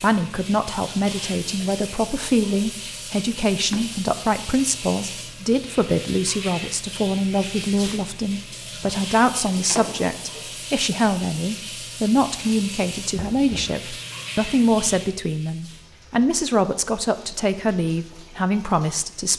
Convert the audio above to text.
Annie could not help meditating whether proper feeling, education and upright principles did forbid Lucy Roberts to fall in love with Lord Lufton, but her doubts on the subject, if she held any, were not communicated to her ladyship. Nothing more said between them, and Mrs. Roberts got up to take her leave, having promised to